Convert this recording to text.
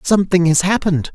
Something has happened.